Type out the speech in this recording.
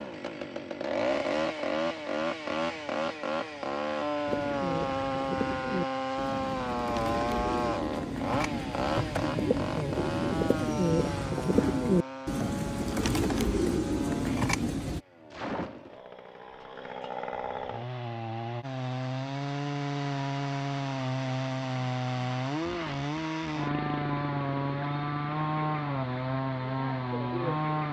(no speech)